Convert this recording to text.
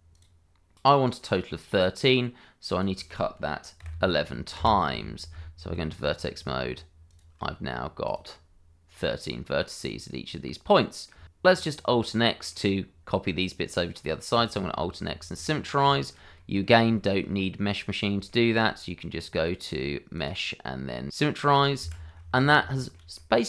I want a total of 13, so I need to cut that 11 times. So I go into vertex mode. I've now got 13 vertices at each of these points. Let's just Alt and X to copy these bits over to the other side. So I'm going to Alt and X and symmetrize. You again don't need Mesh Machine to do that. So you can just go to Mesh and then symmetrize. And that has basically